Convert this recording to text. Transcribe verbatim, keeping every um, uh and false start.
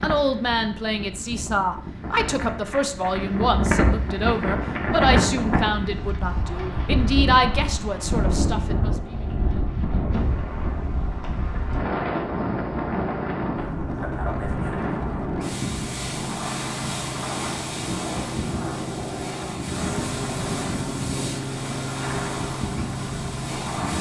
An old man playing at seesaw. I took up the first volume once and looked it over, but I soon found it would not do. Indeed, I guessed what sort of stuff it must be.